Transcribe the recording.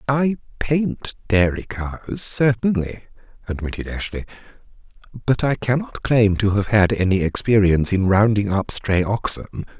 "I paint dairy cows, certainly," admitted Eshley, "but I cannot claim to have had any experience in rounding up stray oxen.